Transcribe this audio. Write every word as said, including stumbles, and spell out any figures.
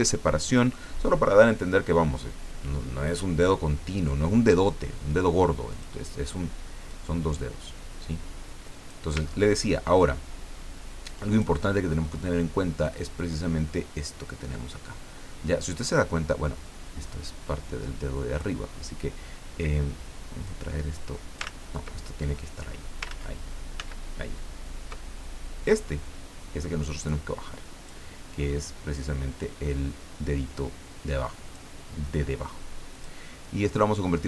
de separación, solo para dar a entender que vamos, no, no es un dedo continuo, no es un dedote, un dedo gordo, es, es un, son dos dedos, ¿sí? Entonces le decía, ahora, algo importante que tenemos que tener en cuenta es precisamente esto que tenemos acá. Ya, si usted se da cuenta, bueno, esto es parte del dedo de arriba, así que eh, vamos a traer esto, no, esto tiene que estar ahí, ahí, ahí. Este es el que nosotros tenemos que bajar, que es precisamente el dedito de abajo, de debajo. Y esto lo vamos a convertir